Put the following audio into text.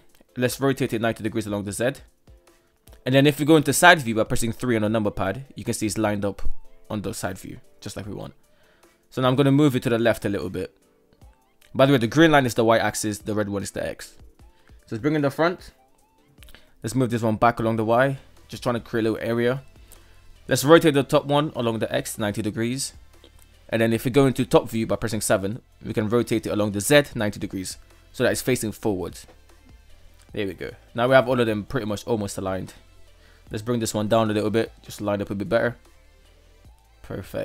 Let's rotate it 90 degrees along the Z. And then if we go into side view by pressing 3 on a number pad, you can see it's lined up on the side view, just like we want. So now I'm going to move it to the left a little bit. By the way, the green line is the Y axis, the red one is the X. So let's bring in the front. Let's move this one back along the Y, just trying to create a little area. Let's rotate the top one along the X 90 degrees. And then if we go into top view by pressing 7, we can rotate it along the Z 90 degrees so that it's facing forwards. There we go. Now we have all of them pretty much almost aligned. Let's bring this one down a little bit, just line up a bit better. Perfect.